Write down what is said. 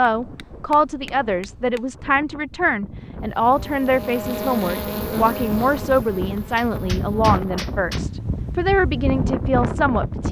called to the others that it was time to return, and all turned their faces homeward, walking more soberly and silently along than at first, for they were beginning to feel somewhat fatigued.